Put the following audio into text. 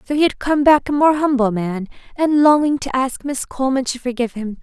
though he had come back a more humble man, and longing to ask Miss Coleman to forgive him,